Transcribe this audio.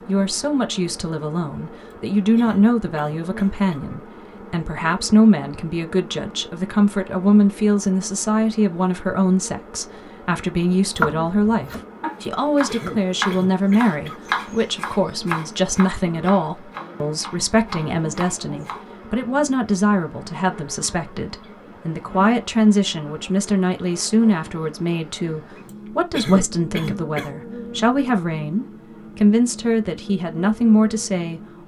You are so much used to live alone that you do not know the value of a companion, and perhaps no man can be a good judge of the comfort a woman feels in the society of one of her own sex, after being used to it all her life. She always declares she will never marry, which of course means just nothing at all. Respecting Emma's destiny, but it was not desirable to have them suspected, and the quiet transition which Mr. Knightley soon afterwards made to, "What does Weston think of the weather? Shall we have rain?" convinced her that he had nothing more to say